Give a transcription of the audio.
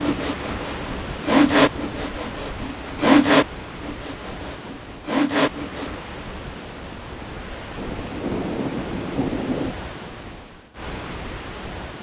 (no speech)